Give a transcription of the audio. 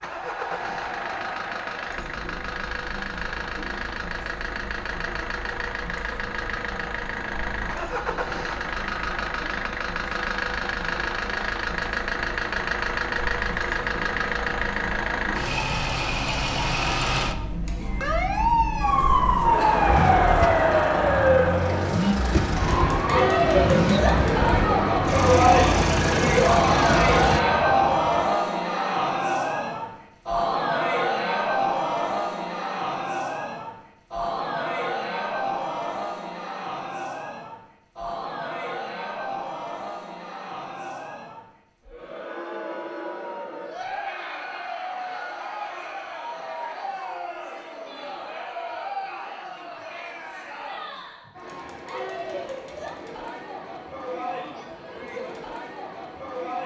(no speech)